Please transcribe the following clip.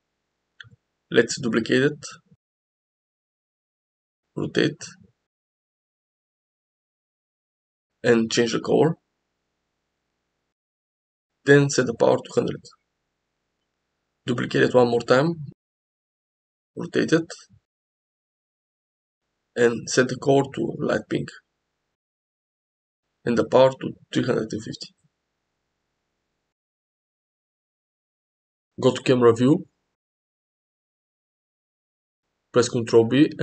Let's duplicate it, rotate, and change the color. Then set the power to 100. Duplicate it one more time, rotate it, and set the color to light pink, and the power to 350. Go to camera view, press Ctrl B